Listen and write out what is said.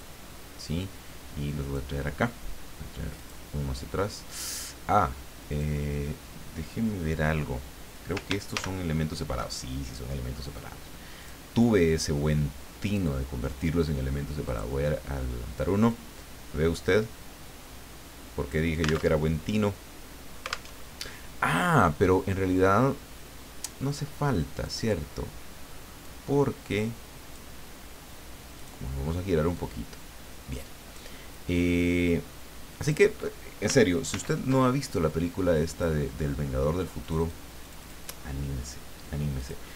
¿sí? Y los voy a traer acá, voy a traer uno hacia atrás. Déjenme ver algo. Creo que estos son elementos separados. Sí, son elementos separados. Tuve ese buen tino de convertirlos en elementos separados. Voy a adelantar uno. ¿Ve usted? ¿Por qué dije yo que era buen tino? Pero en realidad no hace falta, ¿cierto? Porque vamos a girar un poquito. Bien. Así que, en serio, si usted no ha visto la película esta del Vengador del Futuro, anímese.